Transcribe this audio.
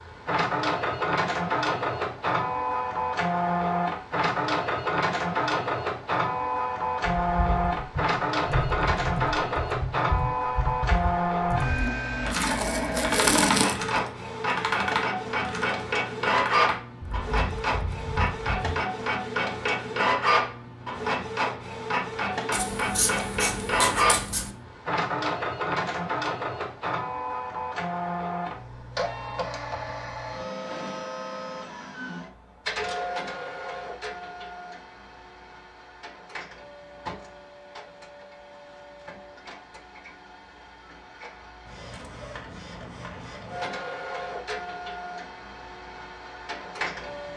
(no speech)